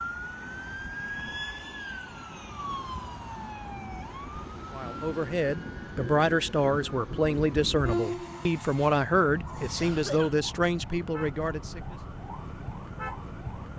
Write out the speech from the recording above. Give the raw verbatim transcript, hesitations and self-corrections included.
While overhead, the brighter stars were plainly discernible. From what I heard, it seemed as though this strange people regarded sickness